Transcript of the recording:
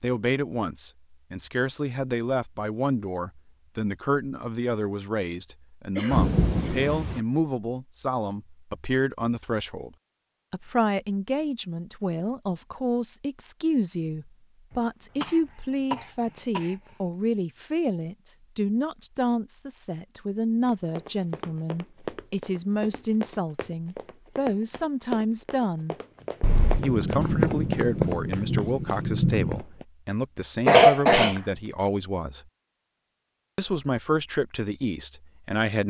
They obeyed at once, and scarcely had they left by one door than the curtain of the other was raised, and the monk, pale, immovable, solemn, appeared on the threshold. "A prior engagement will, of course, excuse you, but if you plead fatigue or really feel it, do not dance the set with another gentleman. It is most insulting, though sometimes done." He was comfortably cared for in Mr. Wilcox's stable, and looked the same clever pony that he always was. This was my first trip to the East, and I had